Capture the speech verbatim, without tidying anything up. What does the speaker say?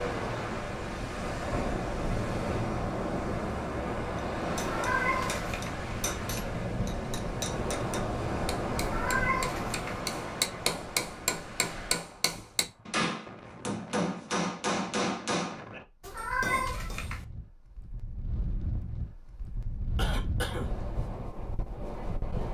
(no speech)